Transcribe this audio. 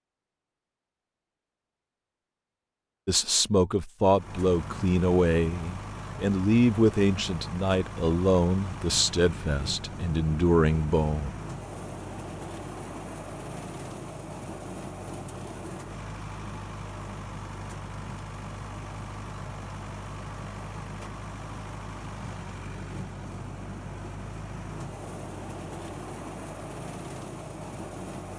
This smoke of thought blow clean away, and leave with ancient night alone the steadfast and enduring bone.